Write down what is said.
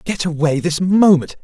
Get away this moment!